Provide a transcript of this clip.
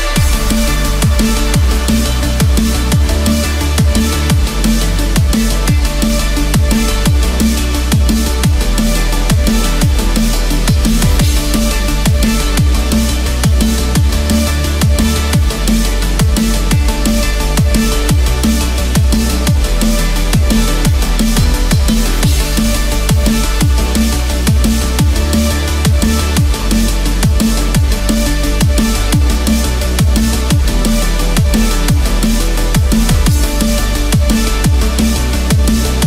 (no speech)